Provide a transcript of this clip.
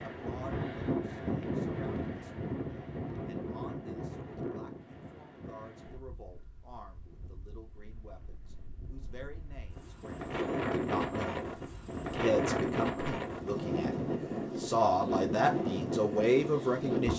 a modern city surrounding the square, and on this were the black uniformed guards of the revolt armed with the little green weapons whose very names Grandfather did not know. Heads become pink looking at it saw by that means a wave of recognition